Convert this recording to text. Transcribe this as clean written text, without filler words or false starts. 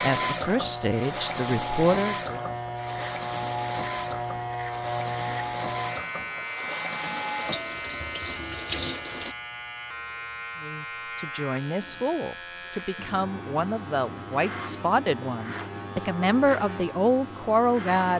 At the first stage, the reporter to join their school, to become one of the white-spotted ones. Like a member of the old Coral Guard